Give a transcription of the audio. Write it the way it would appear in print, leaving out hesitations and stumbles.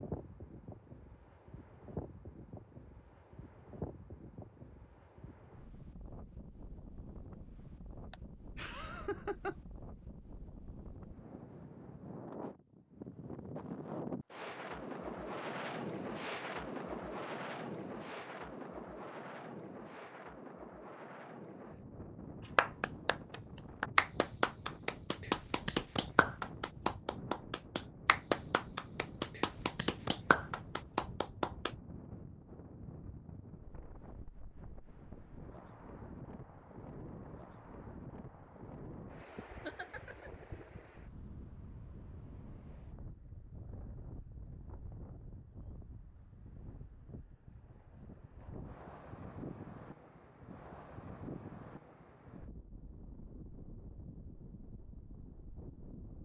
(no speech)